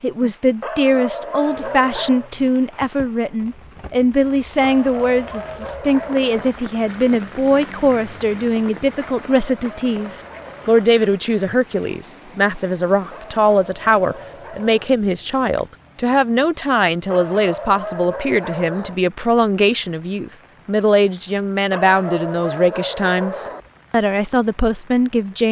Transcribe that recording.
It was the dearest old-fashioned tune ever written, and Billy sang the words as distinctly as if he had been a boy chorister doing a difficult recitative. Lord David would choose a Hercules, massive as a rock, tall as a tower, and make him his child. To have no tie until as late as possible appeared to him to be a prolongation of youth. Middle-aged young men abounded in those rakish times. I saw the postman give Jane